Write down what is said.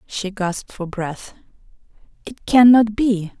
She gasped for breath. It cannot be.